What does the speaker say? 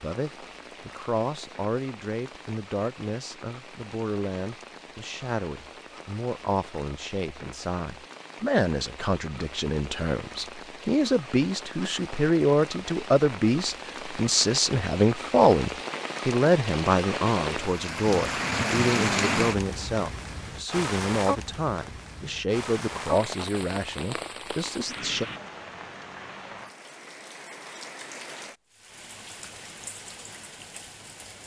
Above it, the cross, already draped in the dark mist of the borderland, was shadowy and more awful in shape and size. Man is a contradiction in terms. He is a beast whose superiority to other beasts consists in having fallen. He led him by the arm towards a door leading into the building itself, soothing him all the time. The shape of the cross is irrational, just as the shape.